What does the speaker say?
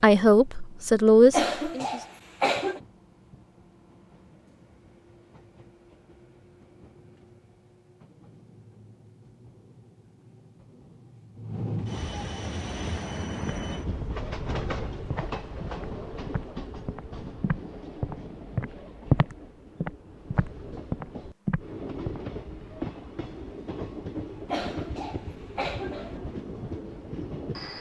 "I hope," said Lois.